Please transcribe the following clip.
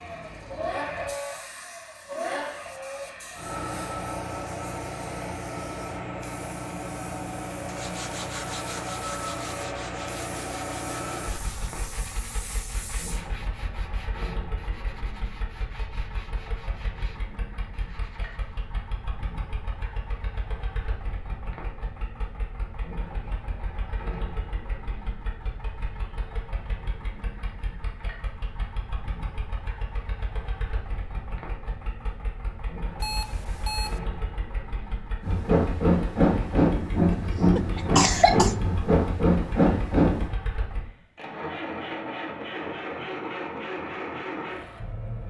(no speech)